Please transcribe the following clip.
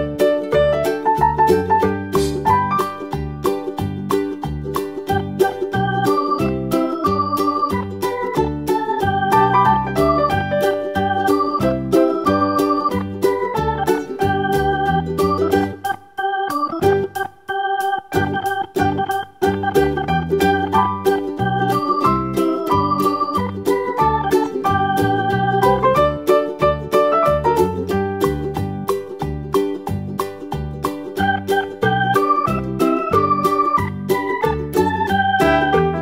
(no speech)